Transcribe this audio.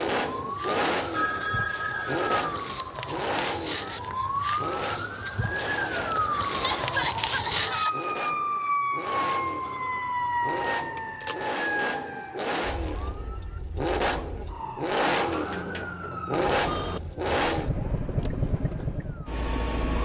(no speech)